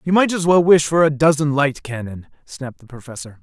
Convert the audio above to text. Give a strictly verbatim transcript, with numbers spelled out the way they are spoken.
You might as well wish for a dozen light cannon, snapped the professor.